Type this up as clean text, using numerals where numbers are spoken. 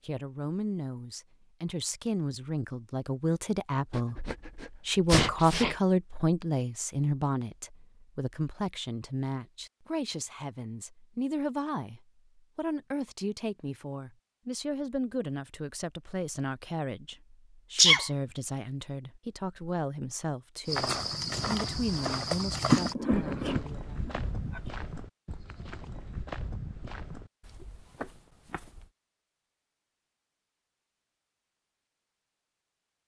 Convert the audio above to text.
She had a Roman nose, and her skin was wrinkled like a wilted apple. She wore coffee-colored point lace in her bonnet, with a complexion to match. Gracious heavens, neither have I. What on earth do you take me for? Monsieur has been good enough to accept a place in our carriage, she observed as I entered. He talked well himself, too, and between them I almost felt time.